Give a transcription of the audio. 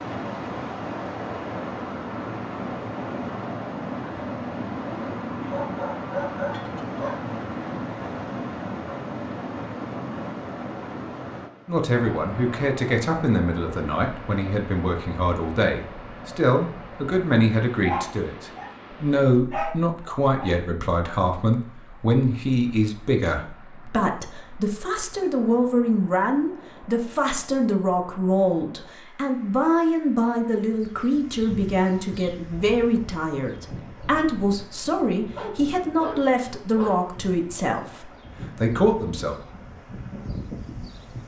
Not everyone who cared to get up in the middle of the night when he had been working hard all day. Still, a good many had agreed to do it. "No, not quite yet," replied Halfman. "When he is bigger." But the faster the wolverine ran, the faster the rock rolled, and by the little creature began to get very tired, and was sorry he had not left the rock to itself. They caught themselves.